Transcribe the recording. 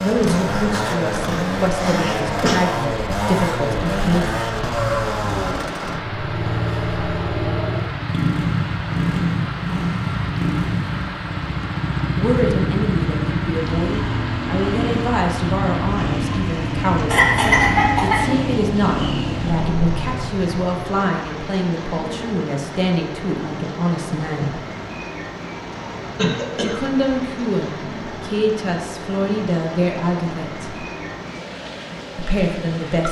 Very difficult Were it an enemy that could be avoided, I would then advise to borrow arms, even if cowardice. But seeing it is not, and I can catch you as well flying and playing the poltroon as standing to it like an honest man. Secundum quum, quietas Florida ver agavet. Prepare for them the best.